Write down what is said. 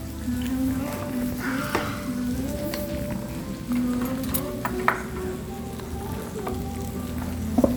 (no speech)